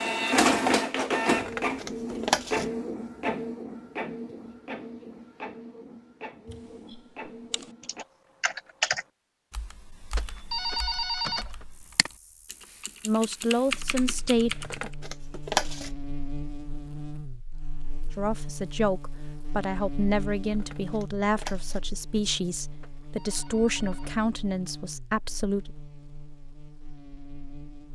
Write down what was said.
Most loathsome state. Rough is a joke, but I hope never again to behold laughter of such a species. The distortion of countenance was absolute.